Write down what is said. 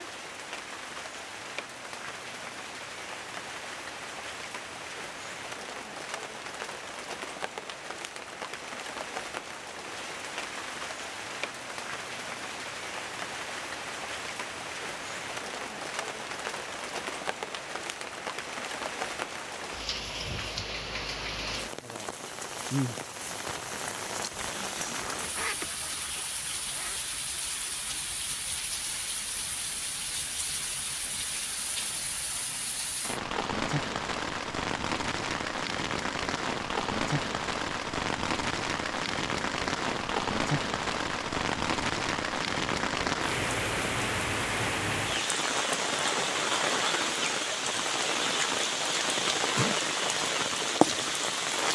(no speech)